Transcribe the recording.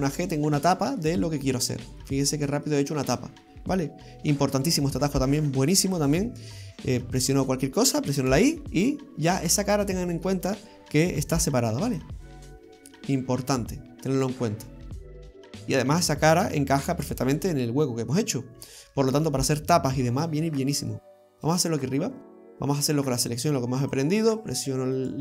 G tengo una tapa de lo que quiero hacer. Fíjense que rápido he hecho una tapa, ¿vale? Importantísimo este atasco también, buenísimo también. Presiono cualquier cosa, presiono la I y ya esa cara tengan en cuenta que está separada, ¿vale? Importante tenerlo en cuenta. Y además esa cara encaja perfectamente en el hueco que hemos hecho. Por lo tanto, para hacer tapas y demás viene bienísimo. Vamos a hacerlo aquí arriba. Vamos a hacerlo con la selección, lo que hemos aprendido. Presiono el